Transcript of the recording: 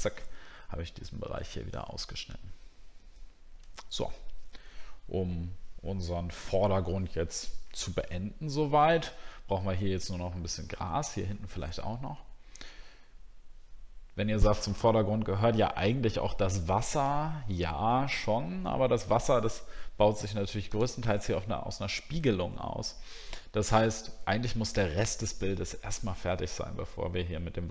Zack, habe ich diesen Bereich hier wieder ausgeschnitten. So, um unseren Vordergrund jetzt zu beenden soweit, brauchen wir hier jetzt nur noch ein bisschen Gras, hier hinten vielleicht auch noch. Wenn ihr sagt, zum Vordergrund gehört ja eigentlich auch das Wasser, ja schon, aber das Wasser, das baut sich natürlich größtenteils hier aus einer Spiegelung aus. Das heißt, eigentlich muss der Rest des Bildes erstmal fertig sein, bevor wir hier mit dem